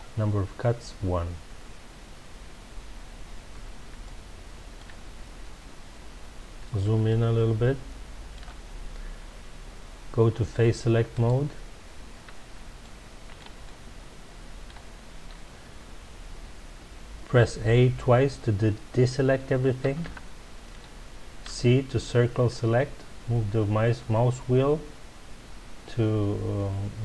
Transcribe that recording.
Number of cuts 1. Zoom in a little bit. Go to face select mode. Press A twice to deselect everything. C to circle select. Move the mouse wheel to